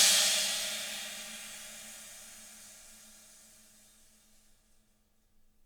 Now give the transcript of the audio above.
(no speech)